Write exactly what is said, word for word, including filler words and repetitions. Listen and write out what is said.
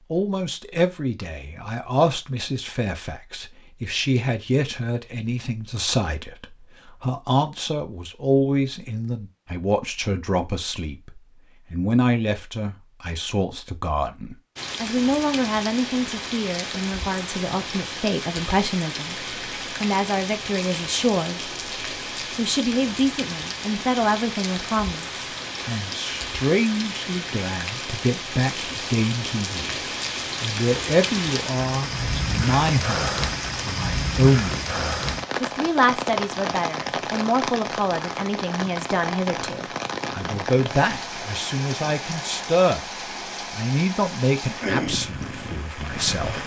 Almost every day I asked Mrs. Fairfax if she had yet heard anything decided. Her answer was always in the dark. I watched her drop asleep, and when I left her I sought the garden. As we no longer have anything to fear in regard to the ultimate fate of Impressionism, and as our victory is assured, we should behave decently and settle everything with calmness. I am strangely glad to get back again to you, and wherever you are, to my home, my only home. His three last studies were better, and more full of colour than anything he has done hitherto. I will go back as soon as I can stir. I need not make an absolute fool of myself.